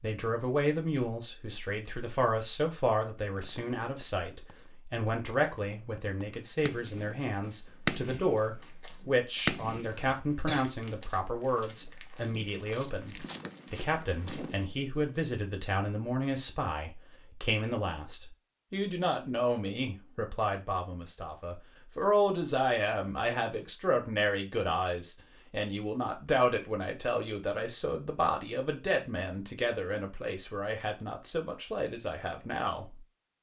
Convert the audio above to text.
They drove away the mules, who strayed through the forest so far that they were soon out of sight, and went directly, with their naked sabers in their hands, to the door, which, on their captain pronouncing the proper words, immediately opened. The captain, and he who had visited the town in the morning as spy, came in the last. "You do not know me," replied Baba Mustapha. "For old as I am, I have extraordinary good eyes, and you will not doubt it when I tell you that I sewed the body of a dead man together in a place where I had not so much light as I have now."